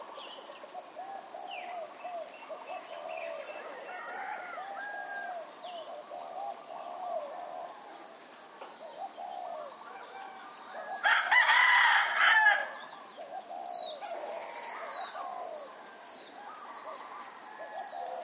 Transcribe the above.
(no speech)